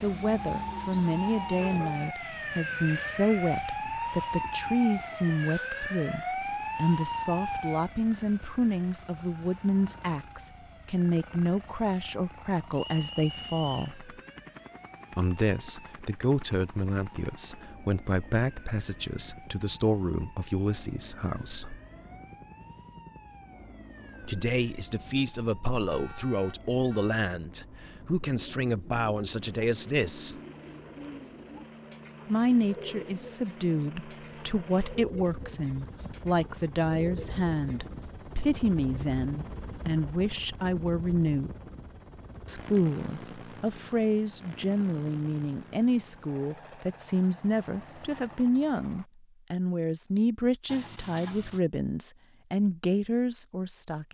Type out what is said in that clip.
The weather for many a day and night has been so wet that the trees seem wet through, and the soft loppings and prunings of the woodman's axe can make no crash or crackle as they fall. On this, the goatherd Melanthius went by back passages to the storeroom of Ulysses' house. Today is the feast of Apollo throughout all the land. Who can string a bow on such a day as this? My nature is subdued to what it works in, like the dyer's hand. Pity me then, and wish I were renewed. School, a phrase generally meaning any school that seems never to have been young, and wears knee breeches tied with ribbons, and gaiters or stockings.